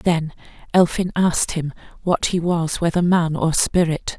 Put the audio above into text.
Then Elphin asked him what he was, whether man or spirit.